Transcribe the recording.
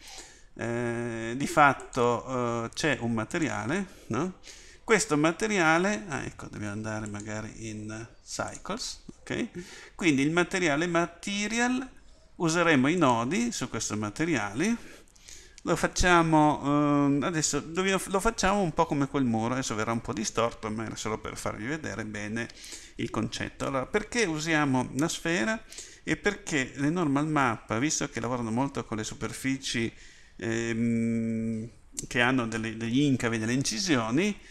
Di fatto c'è un materiale, no? Questo materiale, ecco, dobbiamo andare magari in cycles, ok? Quindi il materiale material, useremo i nodi su questo materiale, lo facciamo, adesso lo facciamo un po' come quel muro, adesso verrà un po' distorto, ma era solo per farvi vedere bene il concetto. Allora, perché usiamo la sfera? E perché le normal map, visto che lavorano molto con le superfici che hanno degli incavi, delle incisioni,